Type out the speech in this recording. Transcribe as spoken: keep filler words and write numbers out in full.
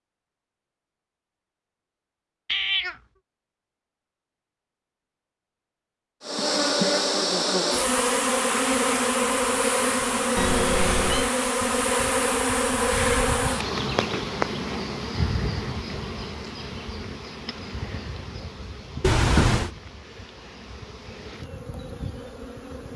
(no speech)